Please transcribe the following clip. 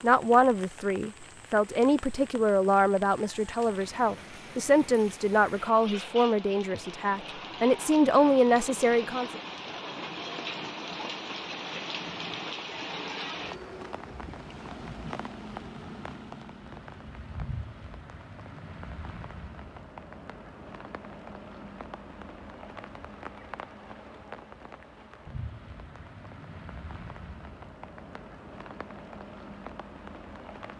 Not one of the three felt any particular alarm about Mr. Tulliver's health. The symptoms did not recall his former dangerous attack, and it seemed only a necessary consequence.